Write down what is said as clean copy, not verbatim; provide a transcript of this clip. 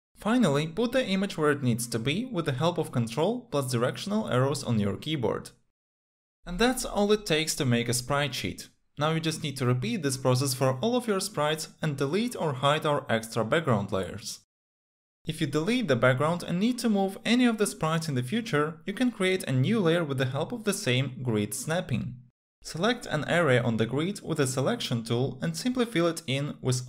Finally, put the image where it needs to be with the help of Ctrl plus directional arrows on your keyboard. And that's all it takes to make a sprite sheet. Now you just need to repeat this process for all of your sprites and delete or hide our extra background layers. If you delete the background and need to move any of the sprites in the future, you can create a new layer with the help of the same grid snapping. Select an area on the grid with the selection tool and simply fill it in with